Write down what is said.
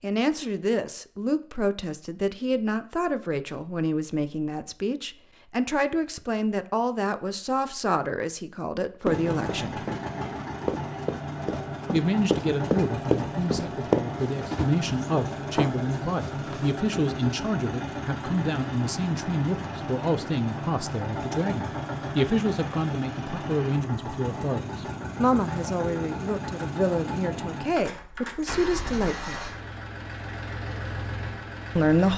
In answer to this, Luke protested that he had not thought of Rachel when he was making that speech, and tried to explain that all that was soft solder, as he called it, for the election. We managed to get an order from the Home Secretary for the explanation of Chamberlain's body. The officials in charge of it have come down in the same train with us. We're all staying across there at the Dragon. The officials have gone to make the proper arrangements with your authorities. Mama has already looked at a villa near Torquay, which will suit us delightfully. Learn the